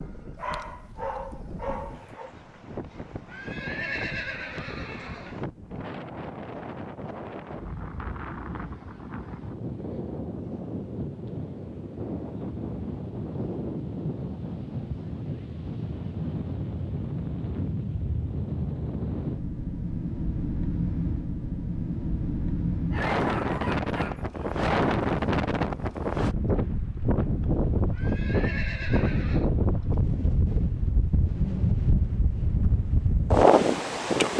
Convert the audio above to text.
(no speech)